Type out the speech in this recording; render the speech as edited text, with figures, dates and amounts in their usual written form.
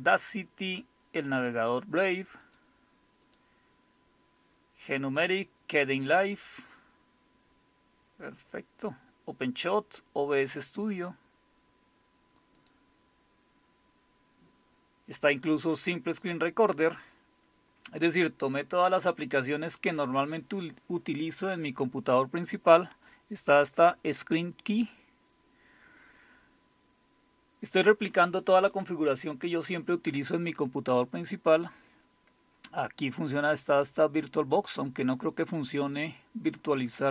Audacity, el navegador Brave, GNumeric, Kdenlive, perfecto, OpenShot, OBS Studio. Está incluso Simple Screen Recorder. Es decir, tomé todas las aplicaciones que normalmente utilizo en mi computador principal. Está Screen Key. Estoy replicando toda la configuración que yo siempre utilizo en mi computador principal. Aquí funciona esta VirtualBox, aunque no creo que funcione virtualizar